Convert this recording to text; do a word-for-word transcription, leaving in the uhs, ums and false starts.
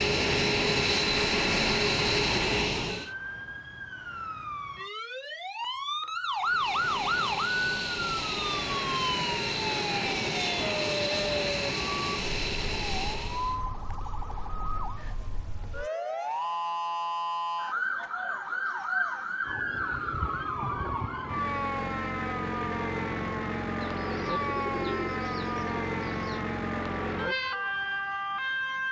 (no speech)